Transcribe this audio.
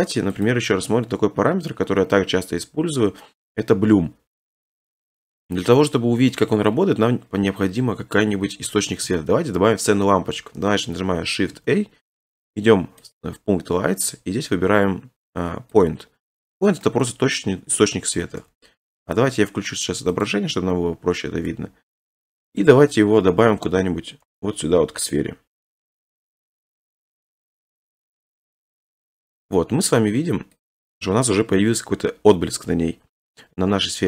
Давайте, например, еще рассмотрим такой параметр, который я так часто использую. Это Bloom. Для того, чтобы увидеть, как он работает, нам необходимо какой-нибудь источник света. Давайте добавим сцену лампочку. Дальше нажимаем Shift-A, идем в пункт Lights, и здесь выбираем Point. Point это просто точный источник света. А давайте я включу сейчас отображение, чтобы нам было проще это видно. И давайте его добавим куда-нибудь вот сюда, вот к сфере. Вот, мы с вами видим, что у нас уже появился какой-то отблеск на ней, на нашей сфере.